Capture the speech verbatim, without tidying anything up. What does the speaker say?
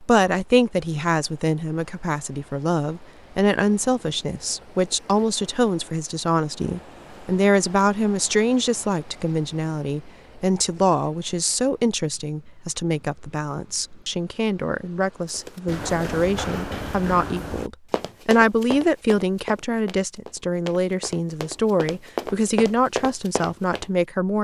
But I think that he has within him a capacity for love, and an unselfishness, which almost atones for his dishonesty, and there is about him a strange dislike to conventionality, and to law, which is so interesting as to make up the balance. Candor and reckless exaggeration have not equaled, and I believe that Fielding kept her at a distance during the later scenes of the story, because he could not trust himself not to make her more